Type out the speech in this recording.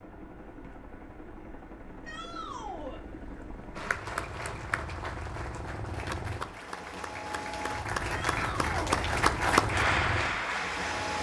(no speech)